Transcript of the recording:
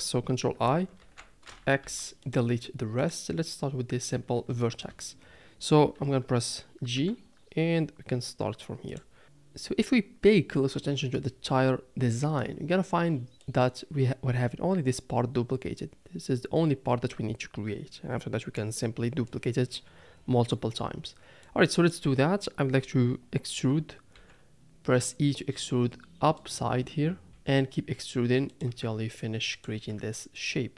So Control I, X, delete the rest. Let's start with this simple vertex. So I'm going to press G and we can start from here. So if we pay close attention to the tire design, we're going to find that we're having only this part duplicated. This is the only part that we need to create. And after that, we can simply duplicate it multiple times. All right, so let's do that. I would like to extrude, press E to extrude upside here and keep extruding until you finish creating this shape.